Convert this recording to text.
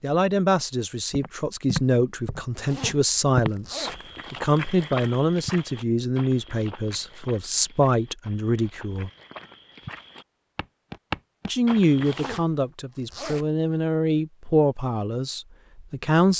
The Allied ambassadors received Trotsky's note with contemptuous silence, accompanied by anonymous interviews in the newspapers full of spite and ridicule. Judging with the conduct of these preliminary pourparlers, the Council